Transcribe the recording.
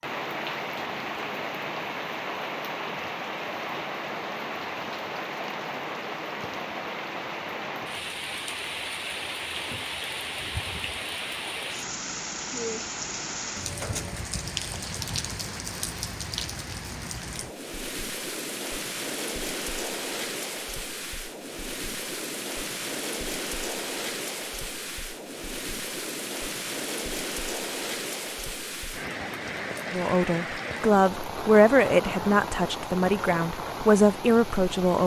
Odor. Glove, wherever it had not touched the muddy ground, was of irreproachable